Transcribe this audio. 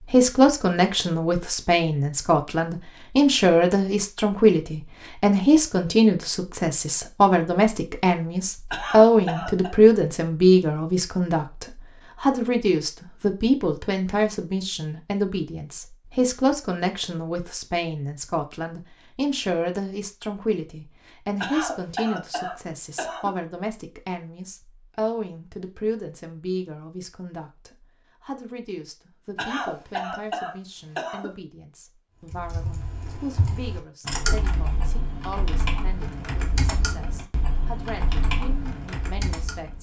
His close connection with Spain and Scotland ensured his tranquility, and his continued successes over domestic enemies, owing to the prudence and vigor of his conduct, had reduced the people to entire submission and obedience. His close connection with Spain and Scotland ensured his tranquility, and his continued successes over domestic enemies, owing to the prudence and vigor of his conduct, had reduced the people to entire submission and obedience. Varagon, whose vigorous diplomacy always attended with success, had rendered him in many respects